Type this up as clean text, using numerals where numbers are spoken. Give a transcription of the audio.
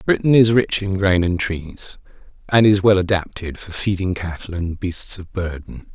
Britain is rich in grain and trees, and is well adapted for feeding cattle and beasts of burden.